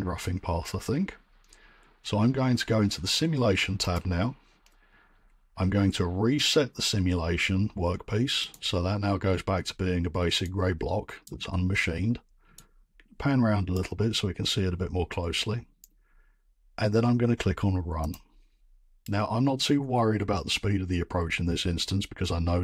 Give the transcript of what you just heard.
roughing path, I think. So I'm going to go into the simulation tab now. I'm going to reset the simulation workpiece, so that now goes back to being a basic grey block that's unmachined. Pan around a little bit so we can see it a bit more closely. And then I'm going to click on Run. Now, I'm not too worried about the speed of the approach in this instance because I know